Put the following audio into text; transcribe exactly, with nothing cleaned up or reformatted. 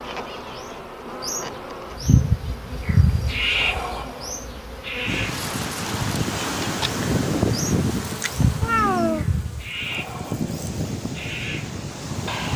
(no speech)